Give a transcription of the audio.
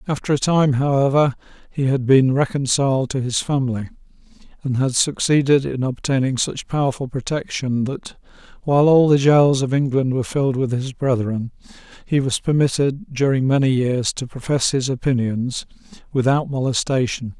After a time, however, he had been reconciled to his family, and had succeeded in obtaining such powerful protection that, while all the jails of England were filled with his brethren, he was permitted during many years to profess his opinions without molestation.